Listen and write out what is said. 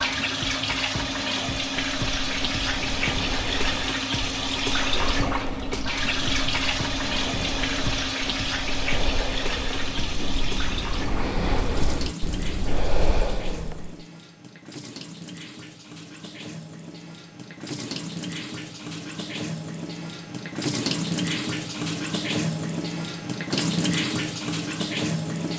(no speech)